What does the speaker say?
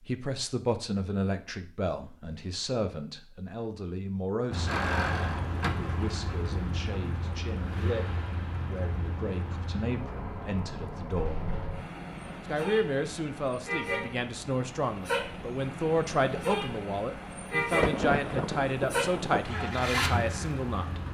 He pressed the button of an electric bell, and his servant, an elderly, morose man with whiskers and shaved chin and lip, wearing a grey cotton apron, entered at the door. Skrymir soon fell asleep and began to snore strongly, but when Thor tried to open the wallet, he found the giant had tied it up so tight he could not untie a single knot.